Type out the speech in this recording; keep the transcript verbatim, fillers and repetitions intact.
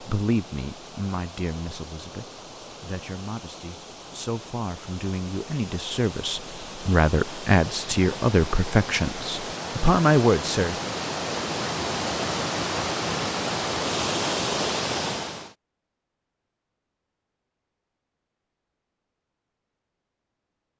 Believe me, my dear Miss Elizabeth, that your modesty, so far from doing you any disservice, rather adds to your other perfections." "Upon my word, sir,